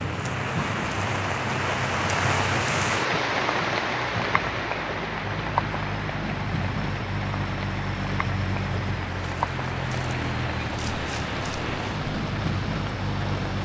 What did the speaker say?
(no speech)